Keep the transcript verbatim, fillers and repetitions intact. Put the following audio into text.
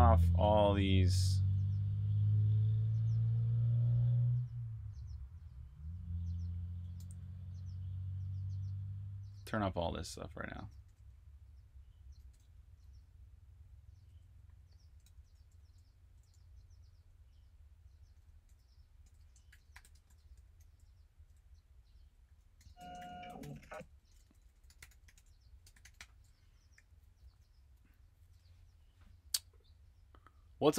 off all these. Turn off all this stuff right now. What's